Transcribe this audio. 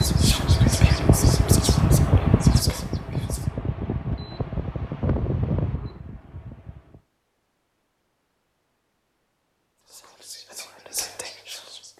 (no speech)